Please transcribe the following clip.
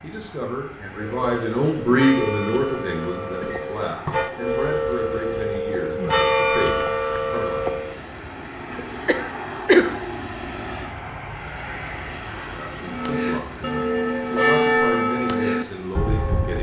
He discovered and revived an old breed of the north of England that was black and bred for a great many years by Mr. Pig at Carlisle. Dachshund Flintlock, which occupied many heads in lowly Kilkenny.